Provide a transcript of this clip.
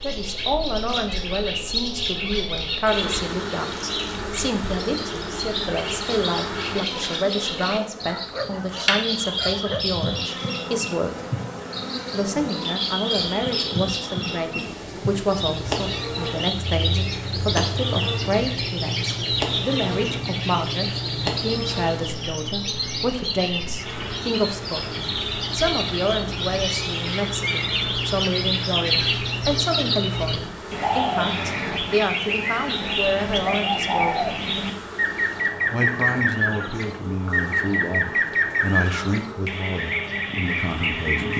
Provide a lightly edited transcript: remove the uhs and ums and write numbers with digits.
That is all annoying as well as seems to be when carelessly looked at. Simply a little circular skylight flaps a reddish-brown speck on the shining surface of the orange is worth it. The same year another marriage was celebrated, which was also, in the next stage, productive of great events. The marriage of Margaret, the king's eldest daughter, with James, king of Scotland. Some of the orange dwellers live in Mexico, some live in Florida, and some in California. In fact, they are to be found wherever oranges grow. My crimes now appear to me in true light, and I shrink with horror in the contemplation.